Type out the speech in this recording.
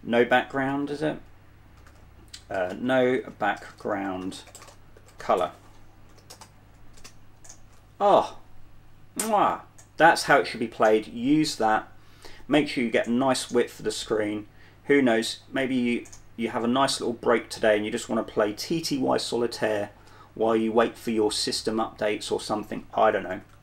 No background, is it? No background color. Oh, that's how it should be played. Use that. Make sure you get a nice width for the screen. Who knows, maybe you have a nice little break today and you just want to play TTY Solitaire while you wait for your system updates or something. I don't know.